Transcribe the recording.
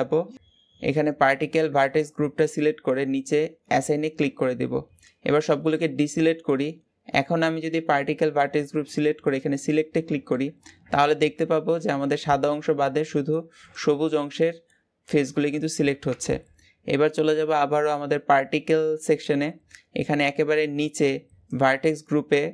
এখানে particle vertex গ্রুপটা select করে নিচে অ্যাসাইনে ক্লিক করে দেব। এবার সবগুলোকে ডিসিলেক্ট করি। এখন আমি যদি পার্টিকেল ভার্টেক্স গ্রুপ সিলেক্ট করে এখানে সিলেক্টে ক্লিক করি তাহলে দেখতে পাবো যে আমাদের সাদা অংশ বাদে শুধু সবুজ অংশের ফেসগুলি কিন্তু সিলেক্ট হচ্ছে। এবার চলে যাব আবারও আমাদের পার্টিকেল সেকশনে। এখানে একেবারে নিচে ভার্টেক্স গ্রুপে